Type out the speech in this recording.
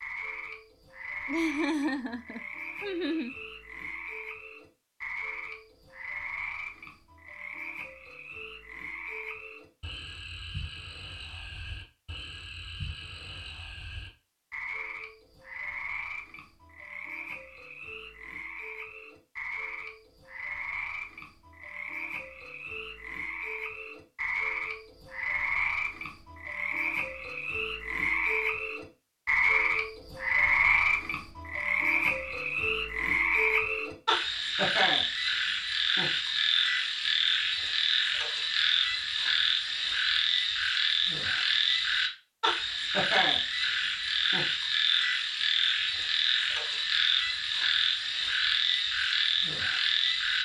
(no speech)